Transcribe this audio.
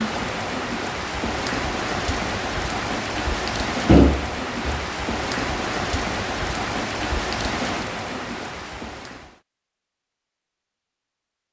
(no speech)